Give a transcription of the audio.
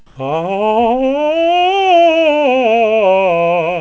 (no speech)